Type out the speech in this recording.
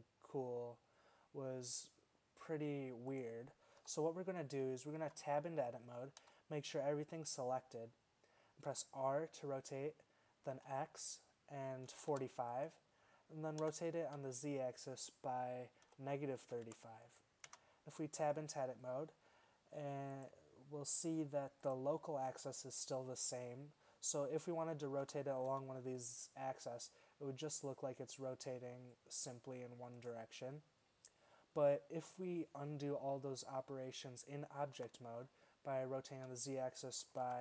cool was pretty weird. So what we're going to do is we're going to tab into edit mode, make sure everything's selected, press R to rotate, then X and 45, and then rotate it on the Z-axis by -35. If we tab into edit mode, we'll see that the local axis is still the same. So if we wanted to rotate it along one of these axes, it would just look like it's rotating simply in one direction. But if we undo all those operations in object mode by rotating on the Z-axis by